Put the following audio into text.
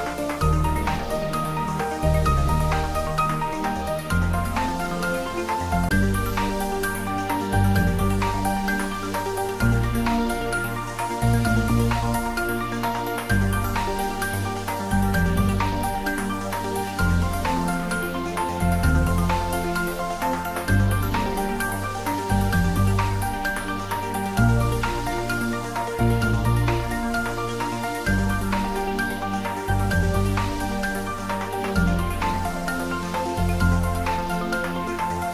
(no speech)